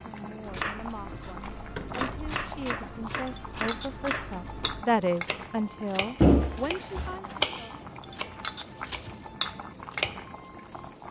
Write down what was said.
more than a mock one, until she is a princess over herself. That is, until when she finds